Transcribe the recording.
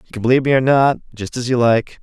You can believe me or not, just as you like.